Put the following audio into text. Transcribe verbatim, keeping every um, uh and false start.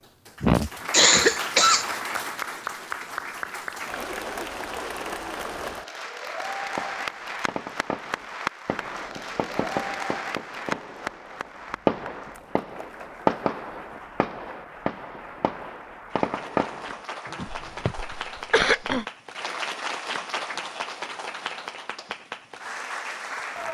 (no speech)